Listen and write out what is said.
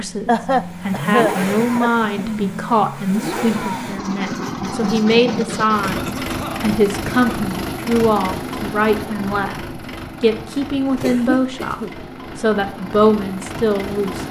and have no mind to be caught in the sweep of their net. So he made the sign, and his company drew off to right and left, yet keeping within bowshot, so that the bowmen still loosed